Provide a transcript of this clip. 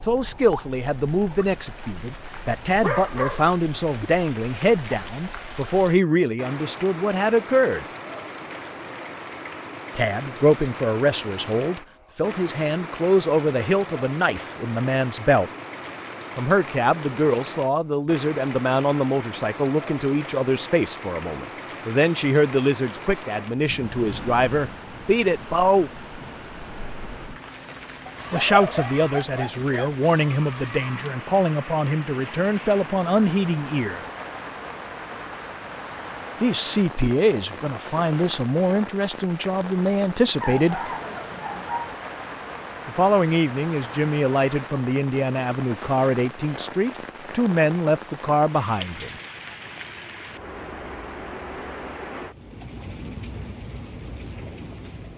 So skillfully had the move been executed that Tad Butler found himself dangling head down before he really understood what had occurred. Tad, groping for a wrestler's hold, felt his hand close over the hilt of a knife in the man's belt. From her cab, the girl saw the lizard and the man on the motorcycle look into each other's face for a moment. Then she heard the lizard's quick admonition to his driver, "Beat it, Bo!" The shouts of the others at his rear, warning him of the danger and calling upon him to return, fell upon unheeding ear. These CPAs are going to find this a more interesting job than they anticipated. The following evening, as Jimmy alighted from the Indiana Avenue car at 18th Street, two men left the car behind him.